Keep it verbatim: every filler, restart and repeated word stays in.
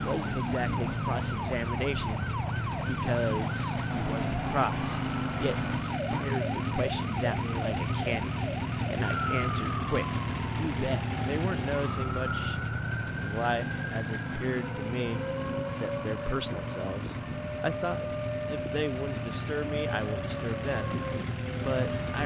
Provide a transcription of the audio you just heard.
wasn't exactly cross-examination because he wasn't cross. Yet he fired the questions at me like a cannon, and I answered quick. You bet. They weren't noticing much of life as it appeared to me, except their personal selves. I thought if they wouldn't disturb me, I wouldn't disturb them. But I